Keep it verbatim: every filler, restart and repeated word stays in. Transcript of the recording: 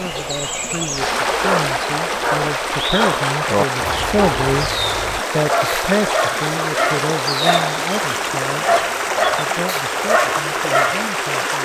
previous experiences that have prepared me for the discovery that the catastrophe which would overwhelm other stars had brought destruction to the own country.